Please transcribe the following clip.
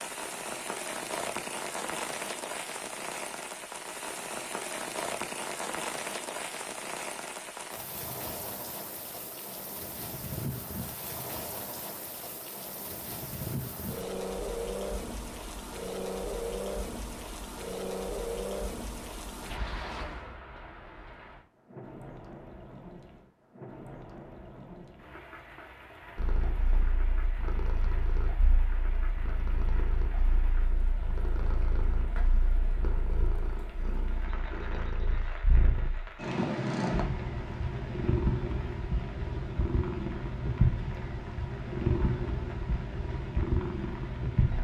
(no speech)